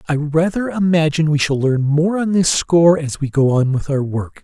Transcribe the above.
I rather imagine we shall learn more on this score as we go on with our work.